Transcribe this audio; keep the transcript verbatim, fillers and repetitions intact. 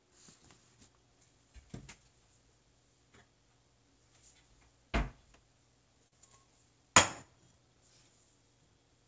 (no speech)